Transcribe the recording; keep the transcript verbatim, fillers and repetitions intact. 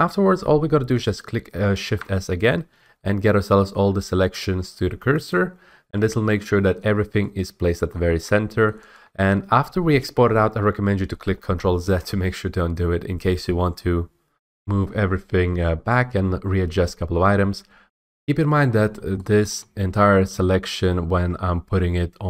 Afterwards, all we got to do is just click uh, Shift S again and get ourselves all the selections to the cursor. And this will make sure that everything is placed at the very center. And after we export it out, I recommend you to click Control Z to make sure to undo it in case you want to move everything uh, back and readjust a couple of items. Keep in mind that uh, this entire selection, when I'm putting it on